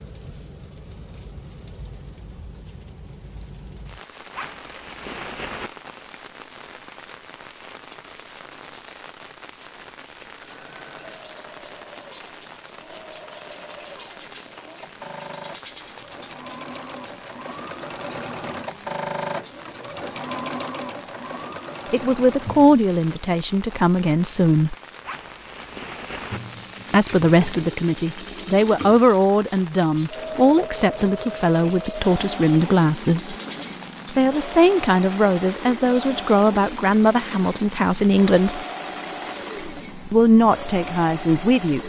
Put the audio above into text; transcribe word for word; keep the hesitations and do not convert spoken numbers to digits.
It was with a cordial invitation to come again soon. As for the rest of the committee, they were overawed and dumb, all except the little fellow with the tortoise-rimmed glasses. "They are the same kind of roses as those which grow about Grandmother Hamilton's house in England." "You will not take Hyacinth with you,"